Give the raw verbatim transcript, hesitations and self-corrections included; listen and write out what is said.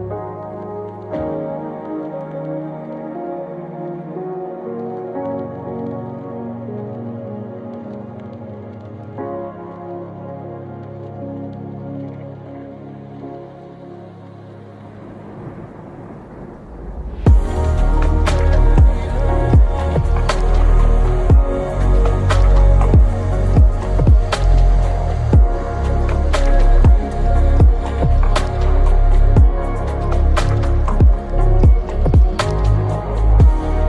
(no speech)